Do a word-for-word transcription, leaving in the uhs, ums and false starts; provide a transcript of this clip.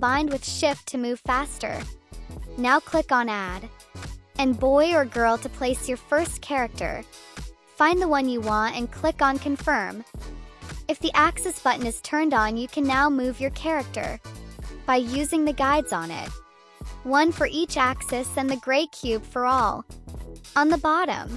Bind with Shift to move faster. Now click on Add. And boy or girl to place your first character. Find the one you want and click on Confirm. If the axis button is turned on, you can now move your character by using the guides on it. One for each axis and the gray cube for all. On the bottom,